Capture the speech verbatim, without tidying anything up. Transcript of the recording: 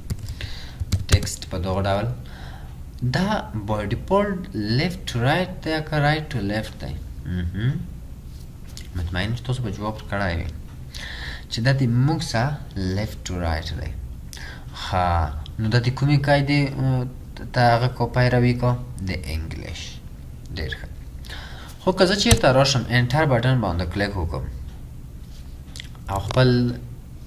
text په دغه ډول دا by default left to right دی که right to left دی مطمئن چې تاسو به جواب کړای وي چې دا د موږ سره left to right دی ها نو دا د کومې قاعدې ته هغه کو پیروي کو د انګلیش ډېر ښه خو که زه چېرته راشم انټر بټن باندې کلیک وکړم او خپل